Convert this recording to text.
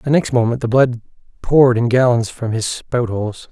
The next moment the blood poured in gallons from his spout holes.